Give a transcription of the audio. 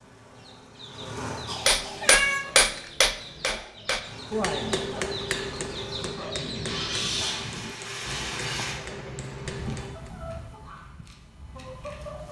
(no speech)